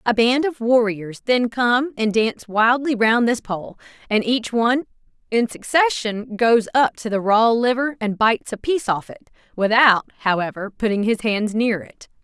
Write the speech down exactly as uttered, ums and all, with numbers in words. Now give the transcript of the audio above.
A band of warriors then come and dance wildly round this pole, and each one, in succession, goes up to the raw liver and bites a piece off it, without, however, putting his hands near it.